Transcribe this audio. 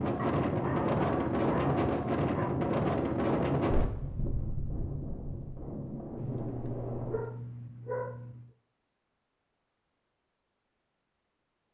(no speech)